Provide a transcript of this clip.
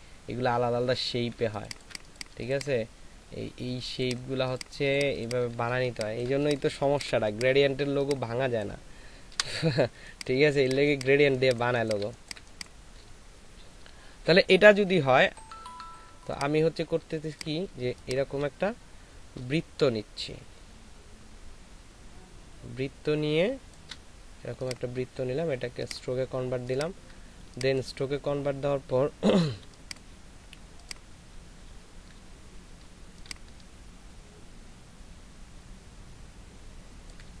এগুলো আলাদা আলাদা শেপে হয়, ঠিক আছে। এই শেপগুলো হচ্ছে এইভাবে বানিয়ে নিতে হয়, এই জন্যই তো সমস্যাটা, গ্রেডিয়েন্টের লোগো ভাঙা যায় না ঠিক আছে, এর লেগে গ্রেডিয়েন্ট দিয়ে বানায় লোগো। তাহলে এটা যদি হয় তো আমি হচ্ছে করতেছি কি, যে এরকম একটা বৃত্ত নিচ্ছি, বৃত্ত নিয়ে এরকম একটা বৃত্ত নিলাম, এটাকে স্ট্রোকে কনভার্ট দিলাম, দেন স্ট্রোকে কনভার্ট দেওয়ার পর